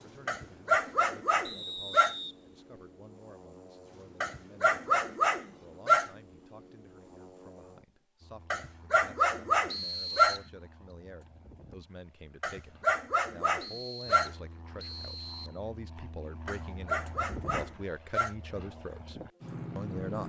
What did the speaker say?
Returning to the house, Mike explained apologies and discovered one more among Mrs. Royling's many affairs. For a long time he talked into her ear from behind, softly, with perhaps the uncertain air of apologetic familiarity. "Those men came to take it. Now the whole land is like a treasure house, and all these people are breaking into it, whilst we are cutting each other's throats." "Knowing they are not.